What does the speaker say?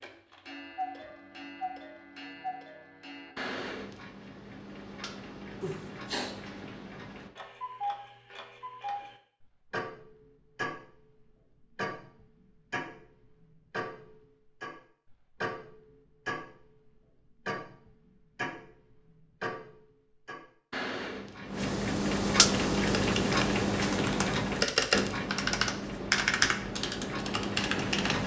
(no speech)